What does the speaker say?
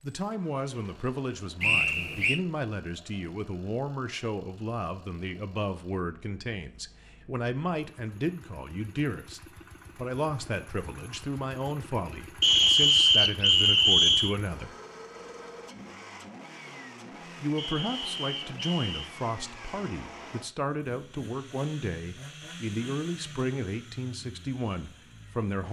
The time was when the privilege was mine, beginning my letters to you with a warmer show of love than the above word contains, when I might and did call you dearest. But I lost that privilege through my own folly, since that it has been accorded to another. You will perhaps like to join a frost party that started out to work one day in the early spring of 1861 from their home